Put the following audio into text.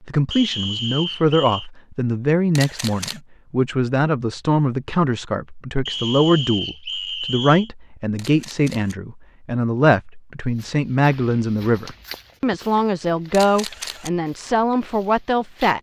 The completion was no further off than the very next morning, which was that of the storm of the counterscarp betwixt the lower Dool, to the right, and the gate St. Andrew, and on the left, between St. Magdalen's and the river. As long as they'll go, and then sell 'em for what they'll fetch.